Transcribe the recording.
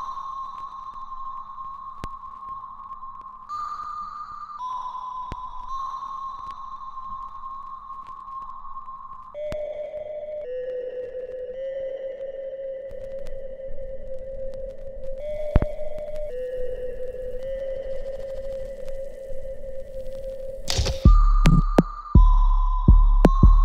(no speech)